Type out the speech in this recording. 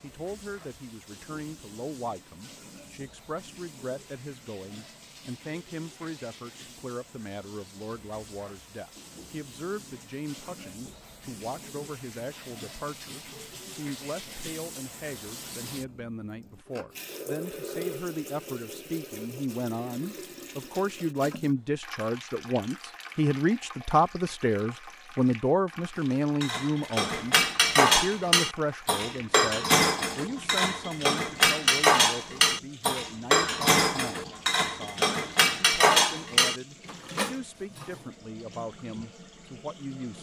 He told her that he was returning to Low Wycombe. She expressed regret at his going and thanked him for his efforts to clear up the matter of Lord Loudwater's death. He observed that James Hutchings, who watched over his actual departure, seemed less pale and haggard than he had been the night before. Then, to save her the effort of speaking, he went on, "Of course you'd like him discharged at once." He had reached the top of the stairs when the door of Mr. Manley's room opened. He appeared on the threshold and said, "Will you send someone to tell William Roper to be here at 9 o'clock tonight?" He paused and added, "You do speak differently about him to what you used